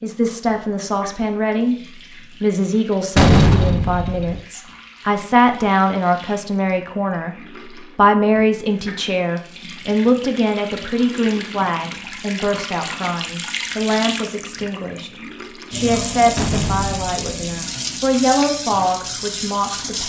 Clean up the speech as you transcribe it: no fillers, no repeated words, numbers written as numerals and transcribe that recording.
"Is this stuff in the saucepan ready?" Mrs. Eagle said it would be in 5 minutes. I sat down in our customary corner, by Mary's empty chair, and looked again at the pretty green flag, and burst out crying. The lamp was extinguished. She had said that the firelight was enough. For a yellow fog, which mocked the